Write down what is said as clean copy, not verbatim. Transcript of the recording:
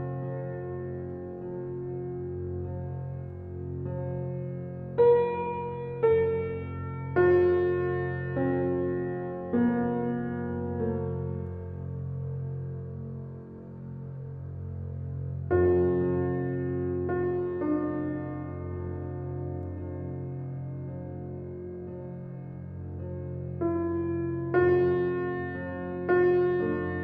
(no speech)